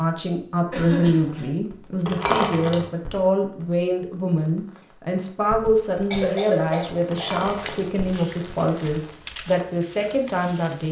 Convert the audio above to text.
marching up resolutely. It was the figure of a tall, veiled woman, and Spargo suddenly realized with a sharp quickening of his pulses that for the second time that day